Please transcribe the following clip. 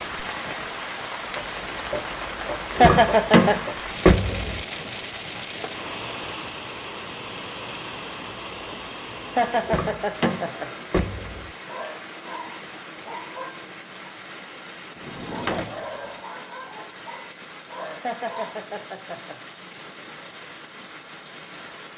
(no speech)